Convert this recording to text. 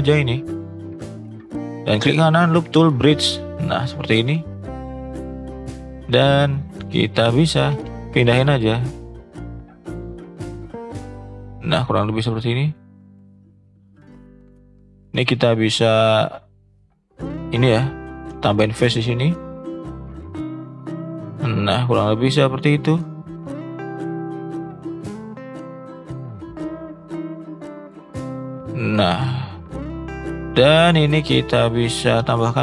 aja ini. Dan klik kanan loop tool bridge. Nah, seperti ini. Dan kita bisa pindahin aja. Nah, kurang lebih seperti ini. Ini kita bisa ini ya, tambahin face di sini. Nah, kurang lebih seperti itu. Nah, dan ini kita bisa tambahkan